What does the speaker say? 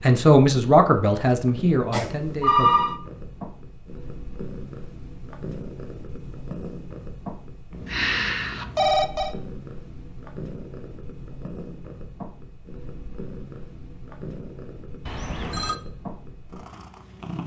And so Mrs. Rockerbilt has them here on 10-day